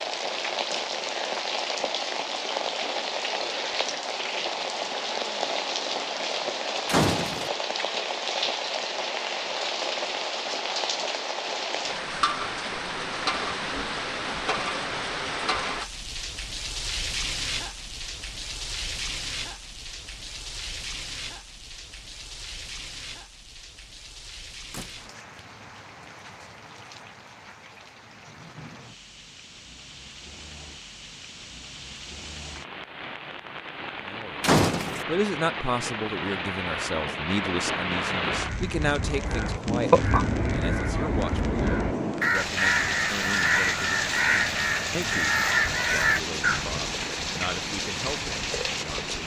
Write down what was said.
But is it not possible that we are giving ourselves needless uneasiness? We can now take things quietly, and as it's your watch below, I recommend you turn in and get a good experience. Thank you. Not if we can help it.